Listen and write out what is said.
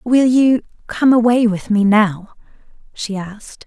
"Will you come away with me now?" she asked.